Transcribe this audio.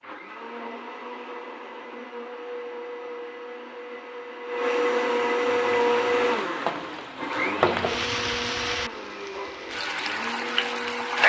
(no speech)